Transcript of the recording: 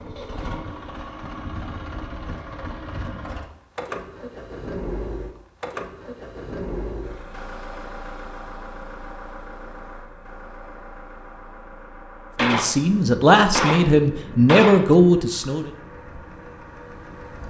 These scenes at last made him never go to Snowdon.